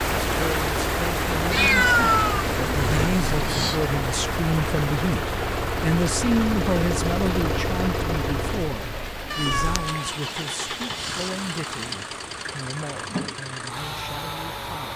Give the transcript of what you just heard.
absorbing a scream from the heat, and the scene where his melody charmed me before resounds with his sweet flowing ditty no more than my shadowy heart.